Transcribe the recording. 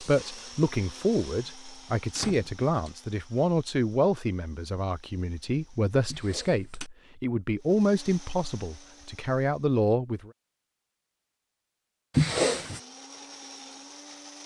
But looking forward, I could see at a glance that if 1 or 2 wealthy members of our community were thus to escape, it would be almost impossible to carry out the law with